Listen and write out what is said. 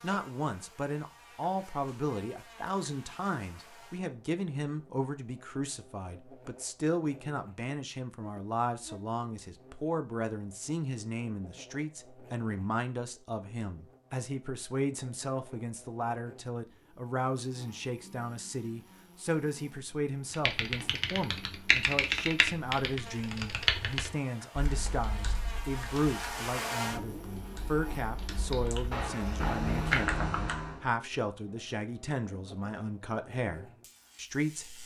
Not once, but in all probability 1,000 times, we have given him over to be crucified, but still we cannot banish him from our lives so long as his poor brethren sing his name in the streets and remind us of him. As he persuades himself against the latter till it arouses and shakes down a city, so does he persuade himself against the former until it shakes him out of his dreaming, and he stands undisguised, a brute like any other brute, fur-capped, soiled, and singed by my campfire, half sheltered the shaggy tendrils of my uncut hair. Streets